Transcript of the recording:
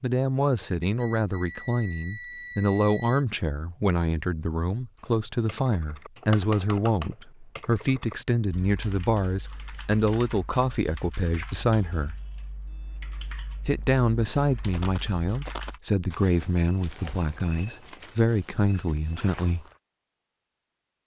Madame was sitting, or rather reclining, in a low arm chair, when I entered the room, close to the fire, as was her wont, her feet extended near to the bars, and a little coffee equipage beside her. "Sit down beside me, my child," said the grave man with the black eyes, very kindly and gently.